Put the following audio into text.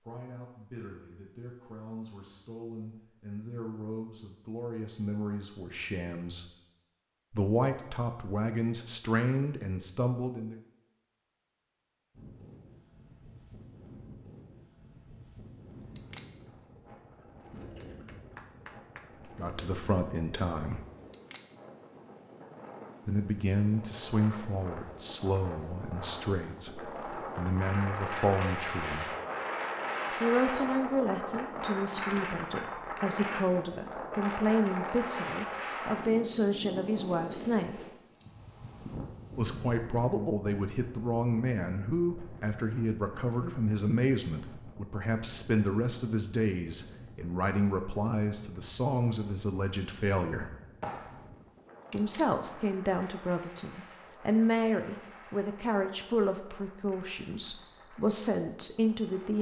cried out bitterly that their crowns were stolen and their robes of glorious memories were shams. The white-topped wagons strained and stumbled in their got to the front in time. Then it began to swing forward, slow and straight, in the manner of a fallen tree. He wrote an angry letter to Miss Fleabody, as he called her, complaining bitterly of the insertion of his wife's name. It was quite probable they would hit the wrong man, who, after he had recovered from his amazement, would perhaps spend the rest of his days in writing replies to the songs of his alleged failure. Himself came down to Brotherton, and Mary, with a carriage full of precautions, was sent into the